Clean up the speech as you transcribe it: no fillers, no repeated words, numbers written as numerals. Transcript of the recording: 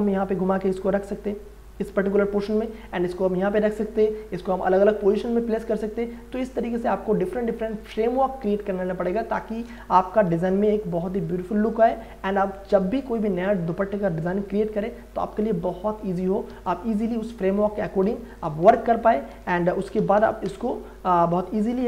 हम यहाँ पे घुमा के इसको रख सकते हैं इस पर्टिकुलर पोर्शन में, एंड इसको हम यहाँ पे रख सकते हैं, इसको हम अलग अलग पोजीशन में प्लेस कर सकते हैं। तो इस तरीके से आपको डिफरेंट फ्रेमवर्क क्रिएट करना पड़ेगा ताकि आपका डिज़ाइन में एक बहुत ही ब्यूटीफुल लुक आए, एंड आप जब भी कोई भी नया दुपट्टे का डिज़ाइन क्रिएट करें तो आपके लिए बहुत ईजी हो, आप इजीली उस फ्रेमवर्क के अकॉर्डिंग आप वर्क कर पाए, एंड उसके बाद आप इसको बहुत ईजिली